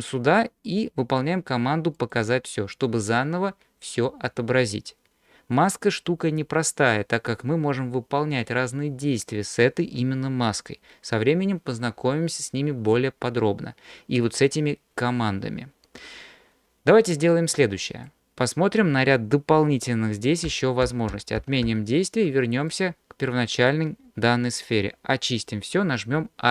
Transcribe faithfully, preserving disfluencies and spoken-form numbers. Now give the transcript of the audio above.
сюда и выполняем команду «Показать все», чтобы заново все отобразить. Маска штука непростая, так как мы можем выполнять разные действия с этой именно маской. Со временем познакомимся с ними более подробно. И вот с этими командами. Давайте сделаем следующее. Посмотрим на ряд дополнительных здесь еще возможностей. Отменим действие и вернемся к первоначальной данной сфере. Очистим все, нажмем